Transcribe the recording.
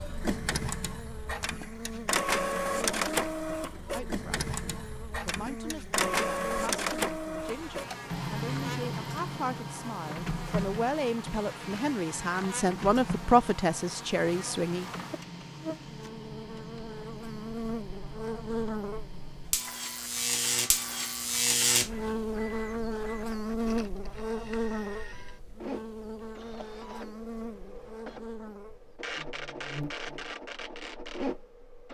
The mountainous Ginger, and only gave a half-hearted smile when a well-aimed pellet from Henry's hand sent one of the prophetess's cherries swinging.